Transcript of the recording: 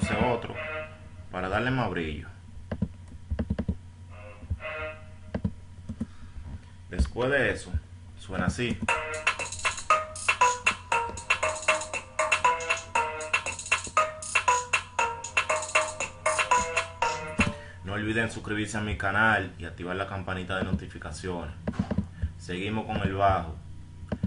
otro para darle más brillo. Después de eso suena así. No olviden suscribirse a mi canal y activar la campanita de notificaciones. Seguimos con el bajo.